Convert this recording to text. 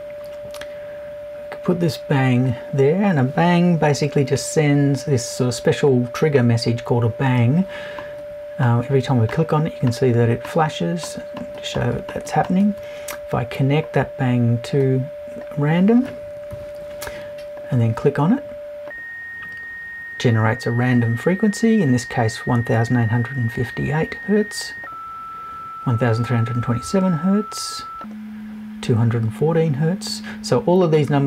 Put this bang there, and a bang basically just sends this sort of special trigger message called a bang. Every time we click on it, you can see that it flashes to show that that's happening. If I connect that bang to random and then click on it, generates a random frequency, in this case 1858 Hertz, 1327 Hertz, 214 Hertz. So all of these numbers